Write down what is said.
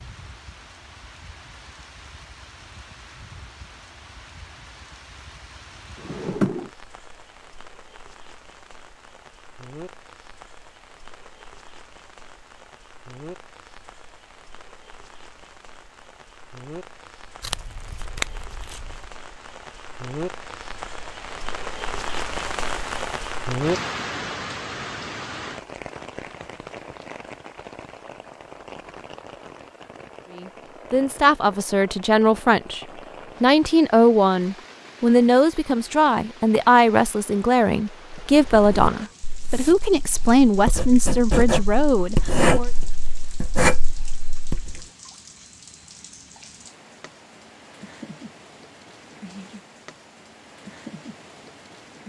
Then Staff Officer to General French. 1901. When the nose becomes dry and the eye restless and glaring, give belladonna. But who can explain Westminster Bridge Road? Or